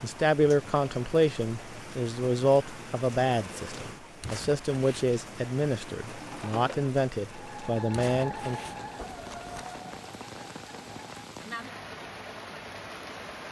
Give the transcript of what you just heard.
Constabular contemplation is the result of a bad system, a system which is administered, not invented, by the man in